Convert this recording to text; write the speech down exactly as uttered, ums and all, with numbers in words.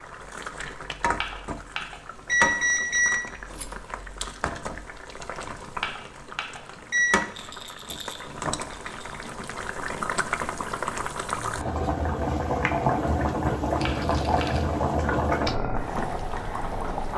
(no speech)